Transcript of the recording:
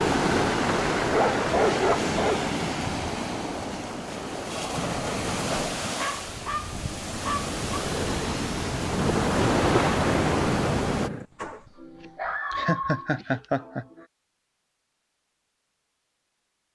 (no speech)